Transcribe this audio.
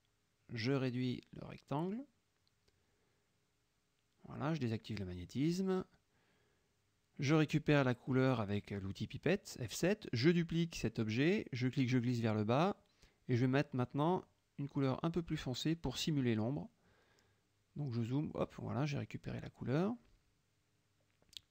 Je réduis le rectangle. Voilà, je désactive le magnétisme. Je récupère la couleur avec l'outil pipette, F7. Je duplique cet objet, je clique, je glisse vers le bas. Et je vais mettre maintenant une couleur un peu plus foncée pour simuler l'ombre. Donc je zoome, hop, voilà, j'ai récupéré la couleur.